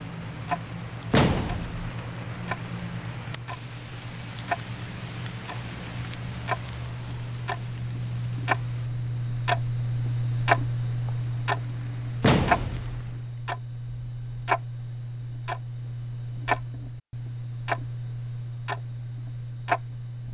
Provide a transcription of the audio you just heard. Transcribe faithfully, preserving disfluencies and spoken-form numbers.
(no speech)